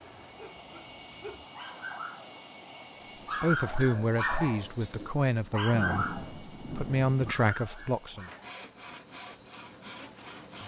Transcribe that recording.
both of whom were appeased with the coin of the realm, put me on the track of Bloxham.